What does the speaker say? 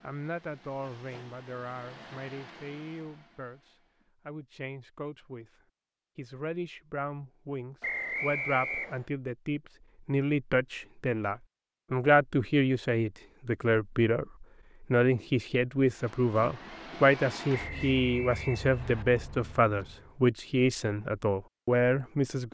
I'm not at all vain, but there are mighty few birds I would change coats with. His reddish-brown wings wet drop until the tips nearly touch the log. I'm glad to hear you say it, declared Peter, nodding his head with approval, quite as if he was himself the best of fathers, which he isn't at all. Where Mrs.